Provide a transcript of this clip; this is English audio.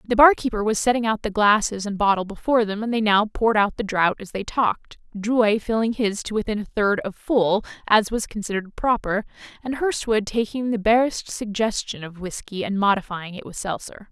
The barkeeper was setting out the glasses and bottle before them, and they now poured out the draught as they talked, Joy filling his to within a third of full, as was considered proper, and Hurstwood taking the barest suggestion of whiskey and modifying it with seltzer.